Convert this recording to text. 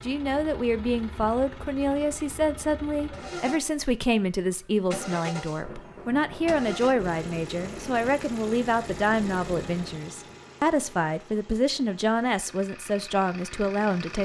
"Do you know that we are being followed, Cornelius?" he said suddenly. "Ever since we came into this evil-smelling dorp. We're not here on a joyride, Major, so I reckon we'll leave out the dime novel adventures." Satisfied, for the position of John S. wasn't so strong as to allow him to take